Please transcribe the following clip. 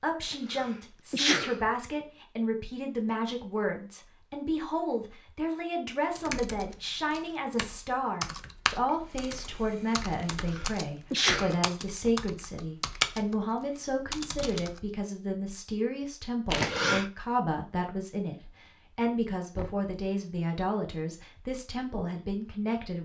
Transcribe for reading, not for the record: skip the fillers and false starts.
Up she jumped, seized her basket, and repeated the magic words, and behold, there lay a dress on the bed, shining as a star. All faced toward Mecca as they pray, for that is the sacred city, and Mohammed so considered it because of the mysterious temple or Kaaba that was in it, and because before the days of the idolaters this temple had been connected